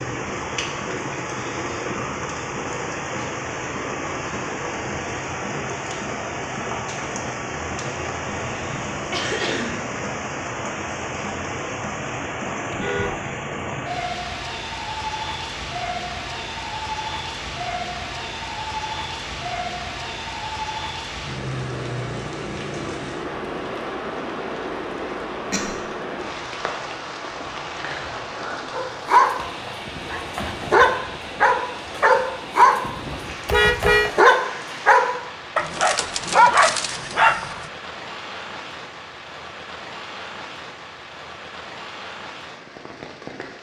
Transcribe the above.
(no speech)